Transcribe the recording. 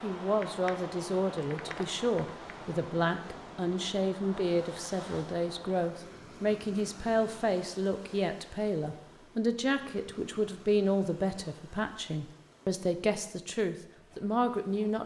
He was rather disorderly, to be sure, with a black, unshaven beard of several days' growth, making his pale face look yet paler, and a jacket which would have been all the better for patching, as they guessed the truth, that Margaret knew not